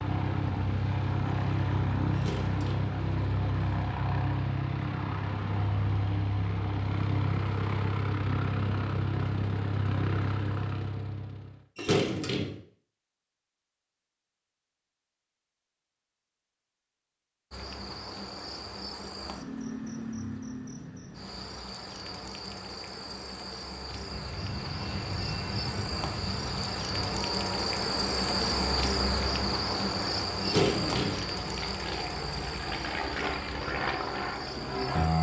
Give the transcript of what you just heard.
(no speech)